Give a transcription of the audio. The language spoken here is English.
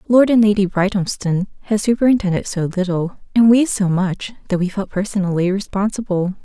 Lord and Lady Brighthelmston had superintended so little, and we so much, that we felt personally responsible.